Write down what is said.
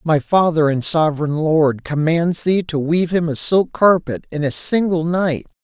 My Father and Sovereign Lord commands thee to weave him a silk carpet in a single night.